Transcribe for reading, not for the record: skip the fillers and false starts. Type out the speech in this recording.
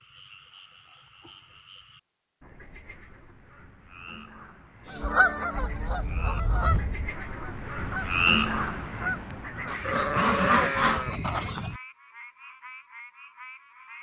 (no speech)